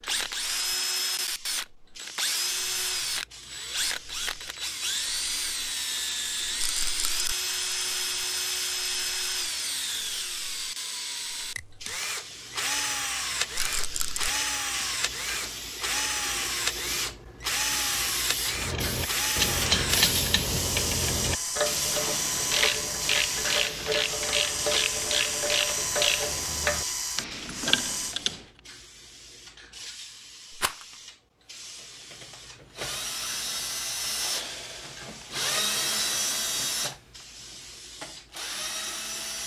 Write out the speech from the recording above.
(no speech)